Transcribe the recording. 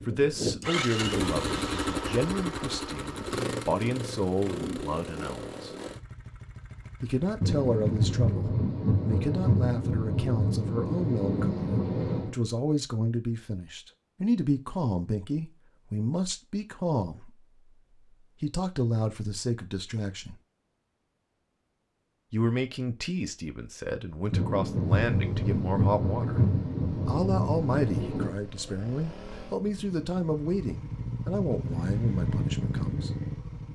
For this, O dearly beloved, genuine Christian, body and soul, blood and elements. He could not tell her of his trouble, and he could not laugh at her accounts of her own melancholy, which was always going to be finished. "You need to be calm, Binky. We must be calm." He talked aloud for the sake of distraction. "You were making tea," Stephen said, and went across the landing to get more hot water. "Allah Almighty," he cried despairingly, "help me through the time of waiting, and I won't whine when my punishment comes."